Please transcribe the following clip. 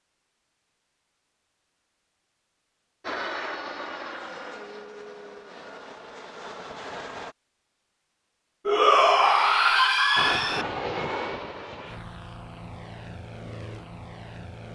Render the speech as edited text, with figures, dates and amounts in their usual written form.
(no speech)